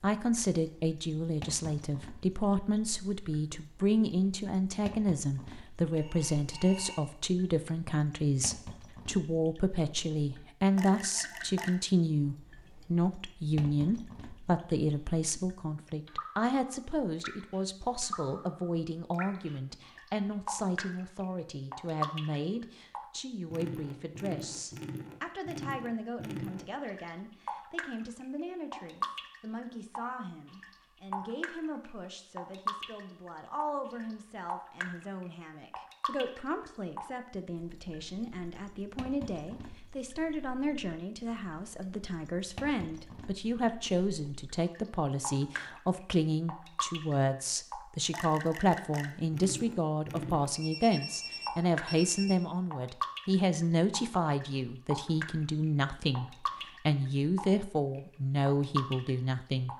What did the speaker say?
I considered a dual legislative departments would be to bring into antagonism the representatives of two different countries, to war perpetually, and thus to continue, not union, but the irreplaceable conflict. I had supposed it was possible, avoiding argument and not citing authority, to have made to you a brief address. After the tiger and the goat had come together again, they came to some banana trees. The monkey saw him and gave him a push so that he spilled the blood all over himself and his own hammock. The goat promptly accepted the invitation, and at the appointed day, they started on their journey to the house of the tiger's friend. But you have chosen to take the policy of clinging to words, the Chicago platform, in disregard of passing events, and have hastened them onward. He has notified you that he can do nothing, and you therefore know he will do nothing.